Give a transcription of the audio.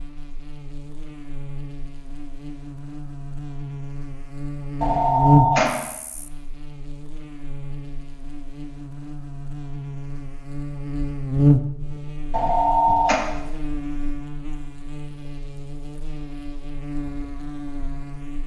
(no speech)